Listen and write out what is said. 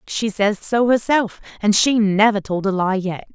She says so herself, and she never told a lie yet.